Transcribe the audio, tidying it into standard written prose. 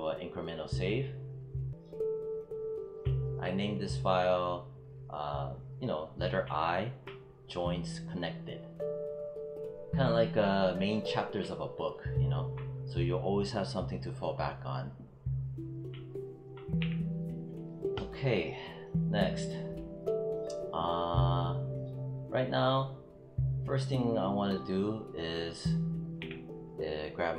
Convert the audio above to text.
incremental save. I named this file, letter I, joins connected. Kind of like main chapters of a book, so you'll always have something to fall back on. Okay, next. Right now, first thing I want to do is grab